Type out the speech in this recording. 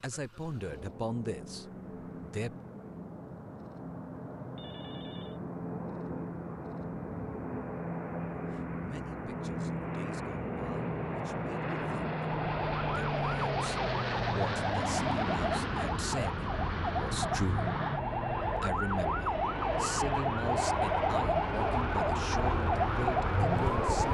As I pondered upon this, many pictures of days gone by which made me think that perhaps what the singing mouse had said was true. I remember Singing Mouse and I walking by the shore of the great Indian Sea.